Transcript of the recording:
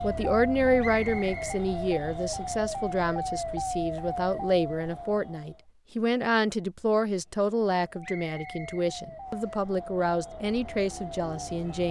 What the ordinary writer makes in a year, the successful dramatist receives without labor in a fortnight. He went on to deplore his total lack of dramatic intuition. The public aroused any trace of jealousy in James.